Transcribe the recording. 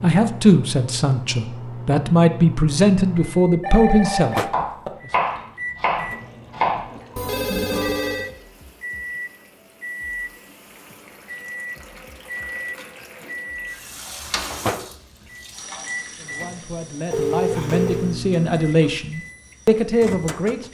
"I have two," said Sancho, "that might be presented before the Pope himself." One who had led a life of mendicancy and adulation, indicative of a great